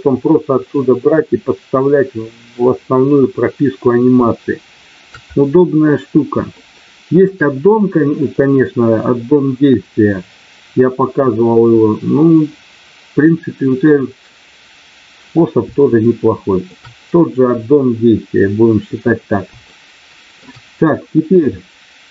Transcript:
просто отсюда брать и подставлять в основную прописку анимации. Удобная штука. Есть аддон, конечно, аддон действия. Я показывал его. Ну, в принципе, вот этот способ тоже неплохой. Тот же аддон действия, будем считать так. Так, теперь